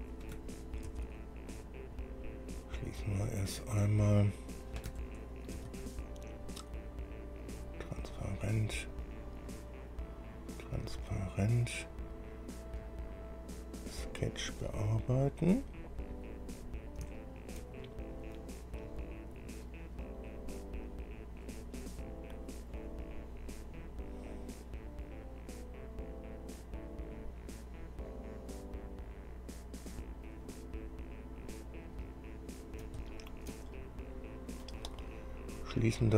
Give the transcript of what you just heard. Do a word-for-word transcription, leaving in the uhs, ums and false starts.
Schließen wir erst einmal transparent, transparent, Sketch bearbeiten. Schließen